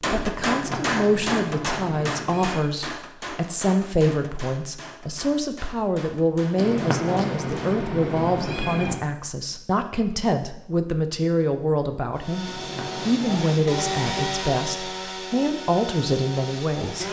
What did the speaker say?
But the constant motion of the tides offers, at some favored points, a source of power that will remain as long as the earth revolves upon its axis. Not content with the material world about him, even when it is at its best, man alters it in many ways.